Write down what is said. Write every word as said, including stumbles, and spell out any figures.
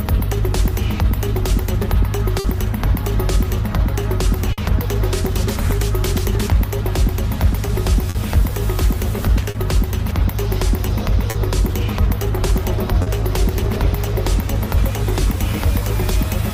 (no speech)